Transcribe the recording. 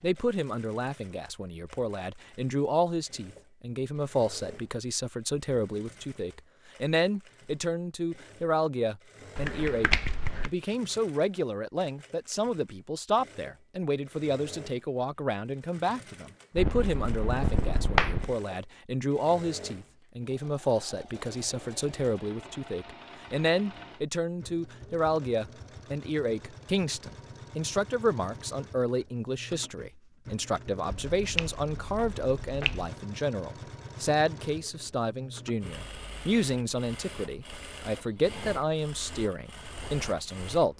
They put him under laughing gas one year, poor lad, and drew all his teeth, and gave him a false set because he suffered so terribly with toothache. And then it turned to neuralgia and earache. It became so regular at length that some of the people stopped there and waited for the others to take a walk around and come back to them. They put him under laughing gas one year, poor lad, and drew all his teeth, and gave him a false set because he suffered so terribly with toothache. And then it turned to neuralgia and earache. Kingston. Instructive remarks on early English history. Instructive observations on carved oak and life in general. Sad case of Stuyvesant Jr. Musings on antiquity. I forget that I am steering. Interesting result.